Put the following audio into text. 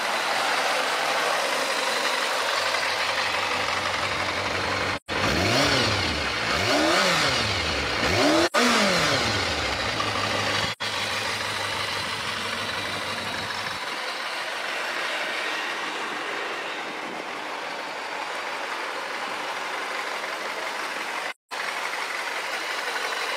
(no speech)